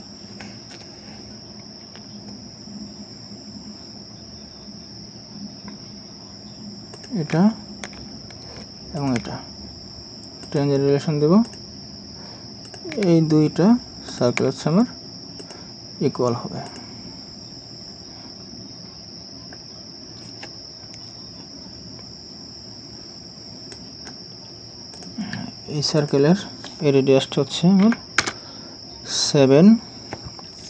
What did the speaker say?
এটা এবং এটা টেনজেন্ট রিলেশন দেব, এই দুইটা সার্কেল হচ্ছে আমার ইকুয়াল হবে। এই সার্কেলের এই রেডিয়াসটা হচ্ছে আমার 7